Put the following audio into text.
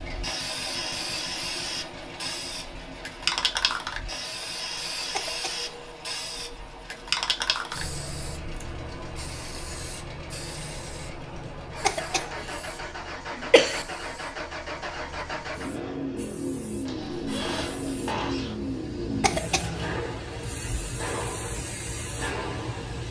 (no speech)